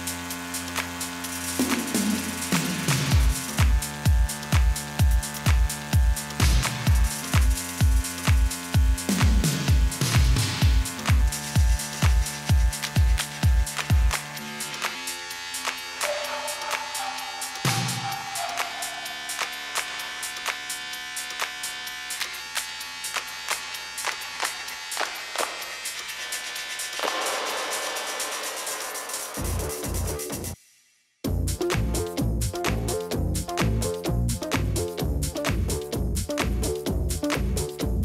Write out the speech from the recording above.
(no speech)